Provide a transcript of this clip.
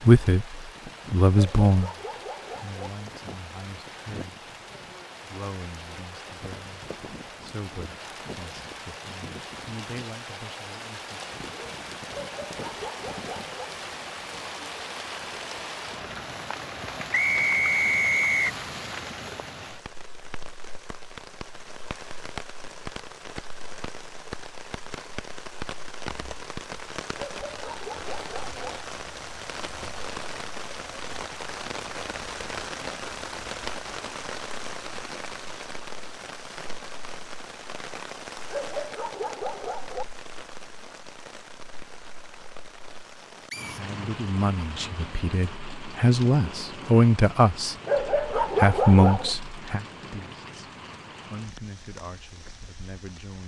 With it, love is born. And the lights on the highest tree, glowing against the ground, silver against the flame. In the daylight, the bushes are empty. Little money, she repeated, has less, owing to us, half monks, half beasts, unconnected archers that have never joined.